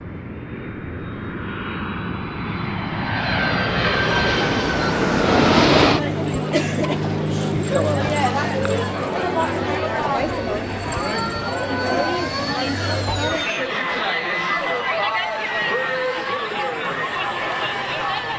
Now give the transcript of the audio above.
(no speech)